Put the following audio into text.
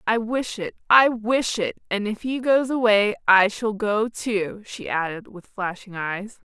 I wish it, and if he goes away, I shall go too, she added with flashing eyes.